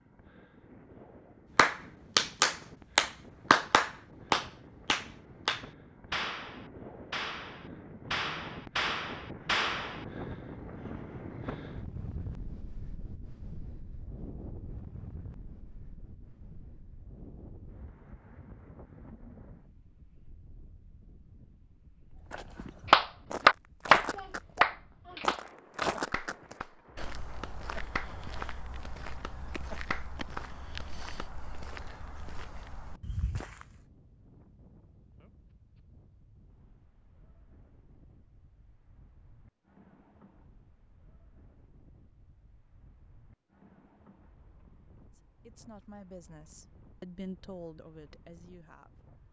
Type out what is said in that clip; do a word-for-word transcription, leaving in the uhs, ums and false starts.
It's not my business. I'd been told of it as you have.